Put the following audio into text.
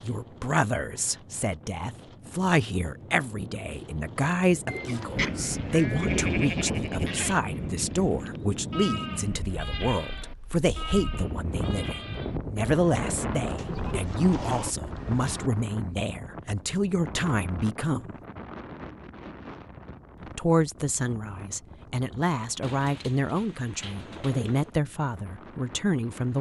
"Your brothers," said Death, "fly here every day in the guise of eagles. They want to reach the other side of this door, which leads into the other world, for they hate the one they live in. Nevertheless, they, and you also, must remain there until your time be come." Towards the sunrise, and at last arrived in their own country, where they met their father, returning from the